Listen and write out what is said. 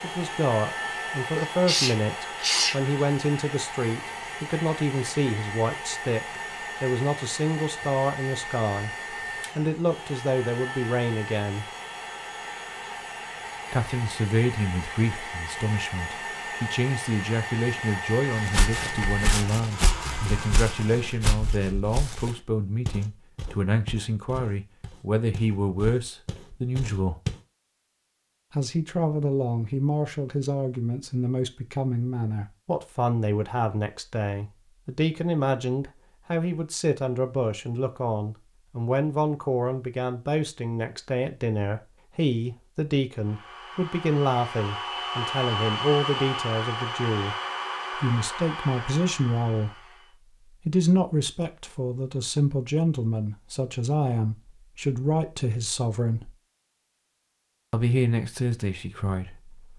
It was dark, and for the first minute, when he went into the street, he could not even see his white stick. There was not a single star in the sky, and it looked as though there would be rain again. Catherine surveyed him with grief and astonishment. He changed the ejaculation of joy on her lips to one of alarm, and the congratulation of their long-postponed meeting to an anxious inquiry whether he were worse than usual. As he travelled along, he marshalled his arguments in the most becoming manner. What fun they would have next day! The deacon imagined how he would sit under a bush and look on, and when Von Koren began boasting next day at dinner, he, the deacon, would begin laughing and telling him all the details of the duel. You mistake my position, Raoul. It is not respectful that a simple gentleman, such as I am, should write to his sovereign. I'll be here next Thursday, she cried.